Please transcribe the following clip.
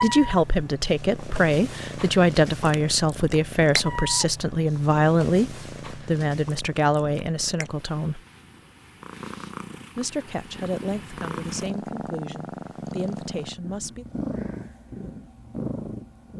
Did you help him to take it, pray? Did you identify yourself with the affair so persistently and violently? Demanded Mr. Galloway in a cynical tone. Mr. Ketch had at length come to the same conclusion. The invitation must be...